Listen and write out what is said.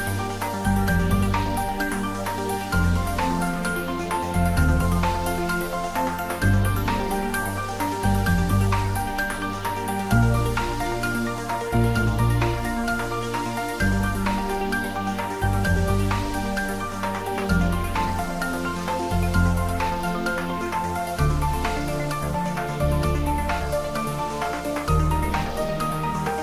(no speech)